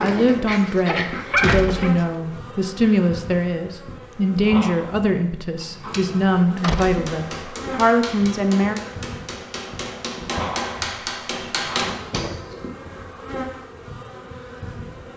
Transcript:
I lived on bread, for those who know the stimulus there is. In danger, other impetus is numb and vital though. Harlequins and